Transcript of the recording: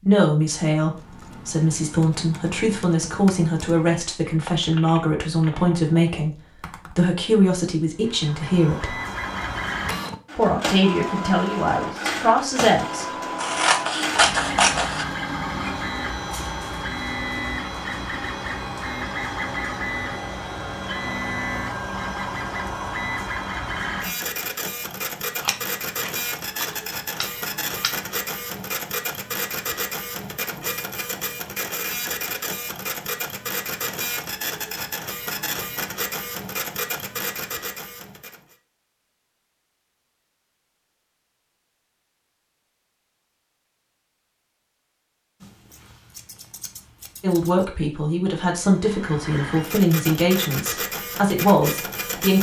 "No, Miss Hale," said Mrs. Thornton, her truthfulness causing her to arrest the confession Margaret was on the point of making, though her curiosity was itching to hear it. "Poor Octavia can tell you I was as cross as eggs." Skilled work people, he would have had some difficulty in fulfilling his engagements. As it was,